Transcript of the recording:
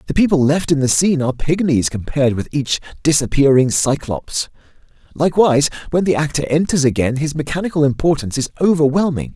The people left in the scene are pygmies compared with each disappearing Cyclops. Likewise, when the actor enters again, his mechanical importance is overwhelming.